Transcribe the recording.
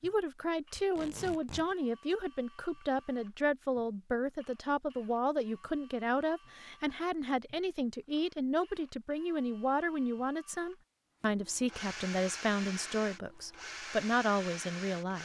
You would have cried too, and so would Johnny if you had been cooped up in a dreadful old berth at the top of the wall that you couldn't get out of, and hadn't had anything to eat, and nobody to bring you any water when you wanted some. Kind of sea captain that is found in storybooks, but not always in real life.